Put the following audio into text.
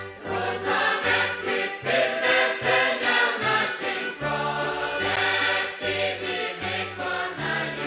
(no speech)